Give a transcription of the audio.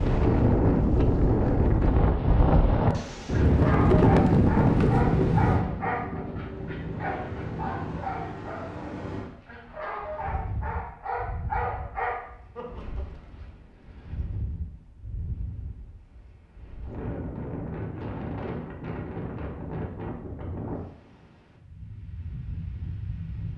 (no speech)